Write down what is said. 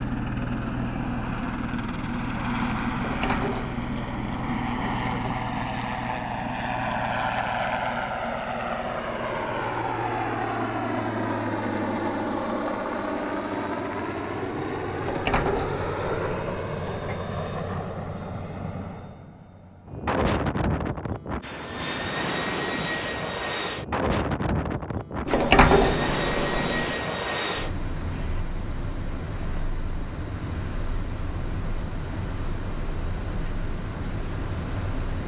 (no speech)